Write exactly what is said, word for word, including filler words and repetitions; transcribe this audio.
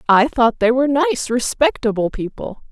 I thought they were nice, respectable people.